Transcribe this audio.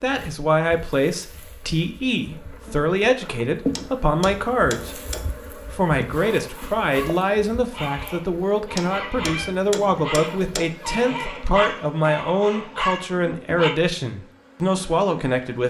That is why I place TE, thoroughly educated, upon my cards. For my greatest pride lies in the fact that the world cannot produce another Wogglebug with a 10th part of my own culture and erudition. No swallow connected with